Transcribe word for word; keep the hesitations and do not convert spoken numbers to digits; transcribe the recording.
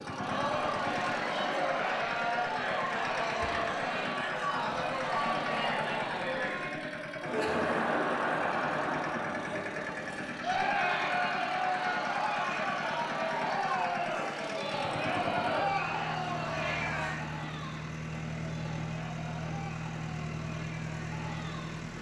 (no speech)